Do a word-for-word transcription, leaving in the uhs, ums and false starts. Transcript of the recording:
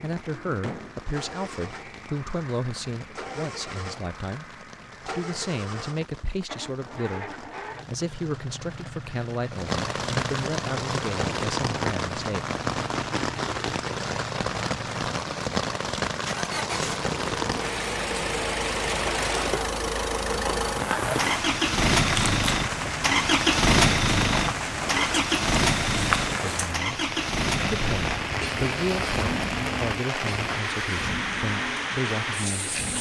and after her appears Alfred, whom Twemlow has seen once in his lifetime, to do the same and to make a pasty sort of glitter, as if he were constructed for candlelight only, and had been let out of the game by some grand mistake. The real target of consultation when they walk again